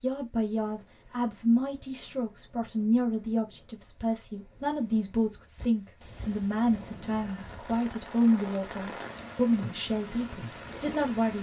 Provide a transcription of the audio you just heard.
Yard by yard Ab's mighty strokes brought him nearer the object of his pursuit. None of these boats would sink, and the man of the town was quite at home in the water. The woman with the shell apron did not worry.